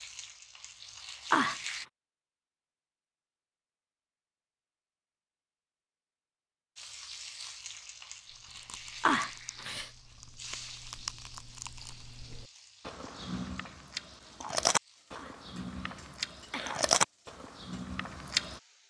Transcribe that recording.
Ah. Ah.